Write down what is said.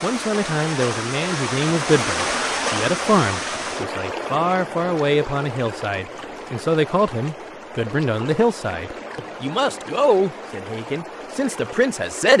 Once on a time, there was a man whose name was Goodbird. He had a farm, which lay far, far away upon a hillside, and so they called him Gudbrand on the Hillside. "You must go," said Hagen, "since the prince has said